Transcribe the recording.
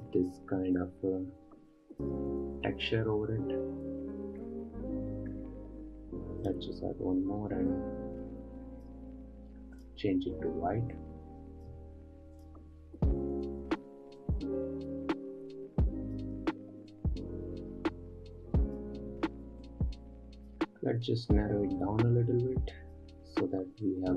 this kind of texture over it. Let's just add one more and change it to white. Let's just narrow it down a little bit so that we have